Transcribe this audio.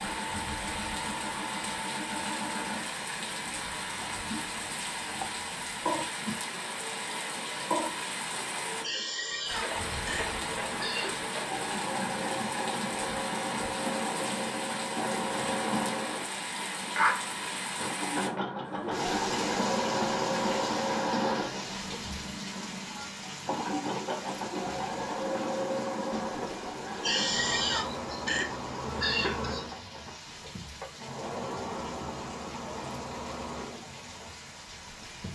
(no speech)